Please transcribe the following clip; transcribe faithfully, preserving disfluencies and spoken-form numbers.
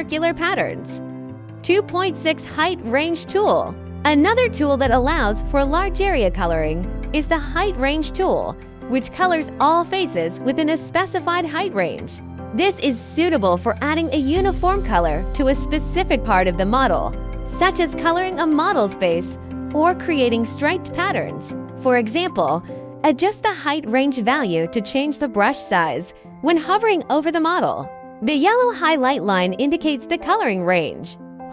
circular patterns. two point six Height Range Tool. Another tool that allows for large area coloring is the Height Range Tool, which colors all faces within a specified height range. This is suitable for adding a uniform color to a specific part of the model, such as coloring a model's face or creating striped patterns. For example, adjust the height range value to change the brush size when hovering over the model. The yellow highlight line indicates the coloring range.